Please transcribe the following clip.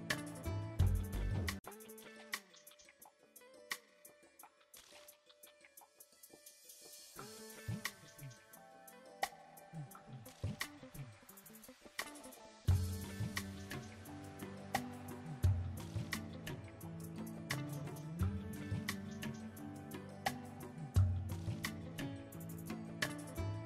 (no speech)